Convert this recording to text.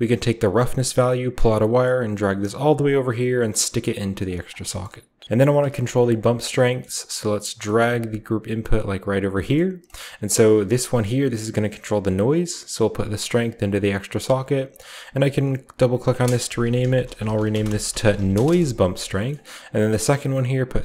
we can take the roughness value, pull out a wire, and drag this all the way over here and stick it into the extra socket. And then I want to control the bump strengths, so let's drag the group input like right over here. And so this one here, this is going to control the noise, so we'll put the strength into the extra socket, and I can double click on this to rename it, and I'll rename this to noise bump strength. And then the second one here, put